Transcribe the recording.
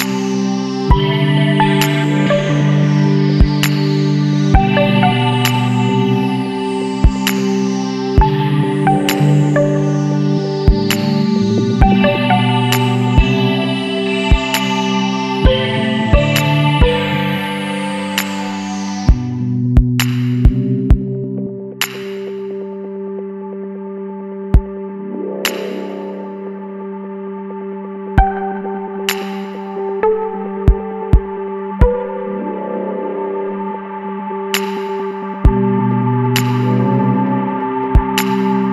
(no speech)